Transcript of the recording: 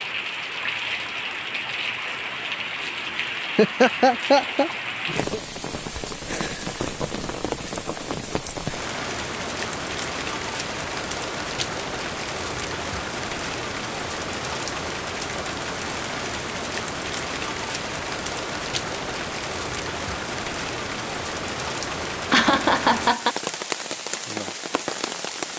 (no speech)